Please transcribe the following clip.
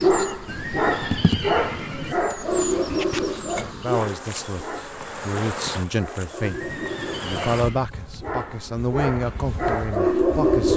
The bower is desolate, your youth's in gentle fate. You follow Bacchus, Bacchus on the wing, a conquering Bacchus